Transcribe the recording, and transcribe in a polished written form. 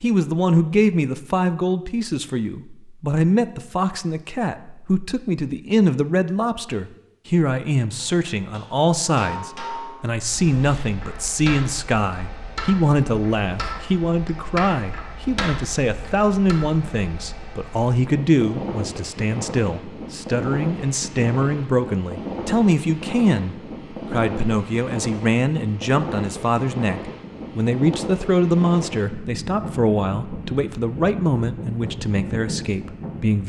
He was the one who gave me the 5 gold pieces for you. But I met the fox and the cat, who took me to the inn of the Red Lobster. Here I am searching on all sides, and I see nothing but sea and sky. He wanted to laugh, he wanted to cry, he wanted to say 1,001 things, but all he could do was to stand still, stuttering and stammering brokenly. "Tell me if you can!" cried Pinocchio as he ran and jumped on his father's neck. When they reached the throat of the monster, they stopped for a while to wait for the right moment in which to make their escape. Being